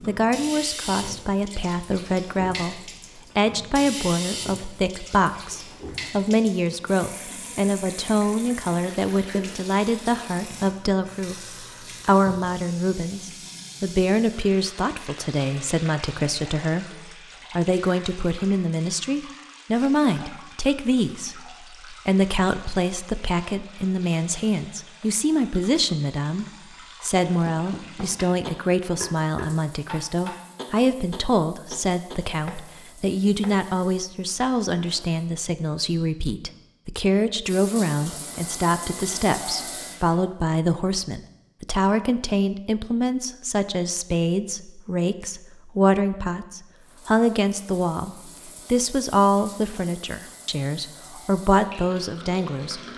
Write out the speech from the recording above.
The garden was crossed by a path of red gravel, edged by a border of thick box, of many years' growth, and of a tone and color that would have delighted the heart of Delarue, our modern Rubens. "The Baron appears thoughtful today," said Monte Cristo to her. "Are they going to put him in the ministry? Never mind, take these." And the Count placed the packet in the man's hands. "You see my position, madame," said Morrel, bestowing a grateful smile on Monte Cristo. "I have been told," said the Count, "that you do not always yourselves understand the signals you repeat." The carriage drove around and stopped at the steps, followed by the horsemen. The tower contained implements such as spades, rakes, watering pots, hung against the wall. This was all the furniture, chairs, or bought those of danglers,